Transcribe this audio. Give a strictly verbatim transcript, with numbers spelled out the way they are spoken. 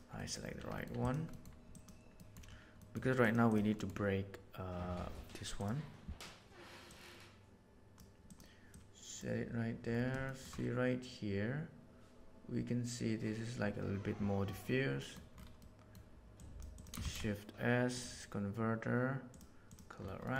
I select the right one, because right now we need to break uh, this one. Set it right there. See right here, we can see this is like a little bit more diffuse. Shift S, converter, color right.